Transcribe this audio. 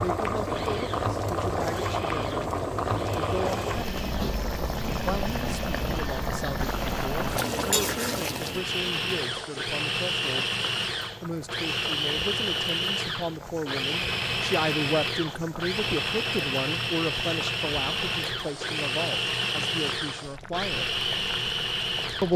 Upon the poor woman, she either wept in company with the afflicted one, or replenished the lamp which was placed in the vault, as the occasion required.